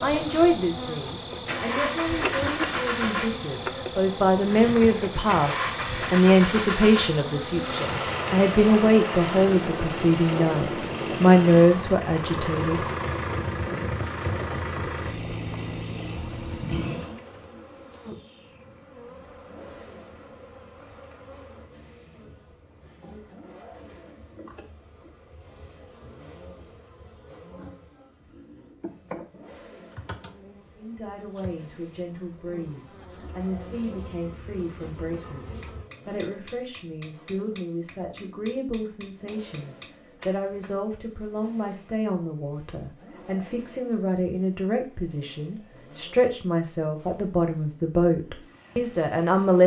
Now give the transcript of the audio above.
I enjoyed this scene, and get home always more embittered, both by the memory of the past and the anticipation of the future. I had been awake the whole of the preceding night. My nerves were agitated. The wind died away into a gentle breeze, and the sea became free from breakers. But it refreshed me and filled me with such agreeable sensations that I resolved to prolong my stay on the water, and fixing the rudder in a direct position, stretched myself at the bottom of the boat. And unmolested